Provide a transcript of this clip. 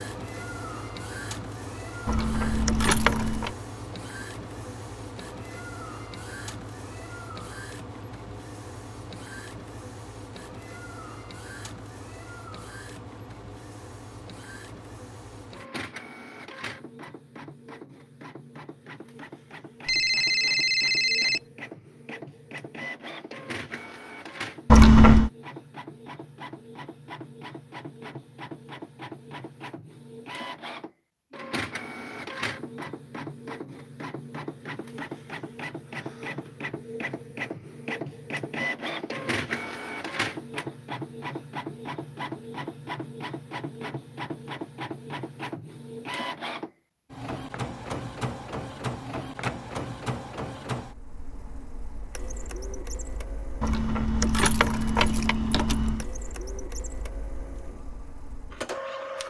(no speech)